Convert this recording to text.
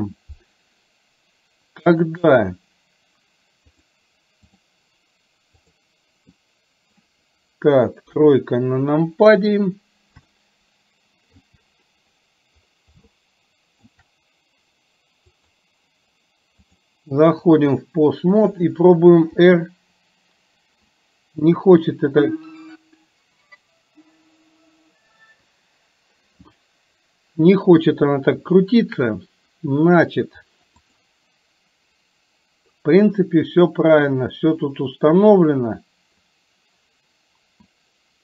когда так, тройка на нампаде. Заходим в POS-мод и пробуем R. Не хочет это. Не хочет она так крутиться. Значит, в принципе, все правильно. Все тут установлено.